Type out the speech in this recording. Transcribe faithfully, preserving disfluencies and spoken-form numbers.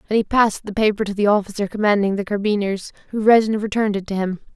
and he passed the paper to the officer commanding the carbineers, who read and returned it to him.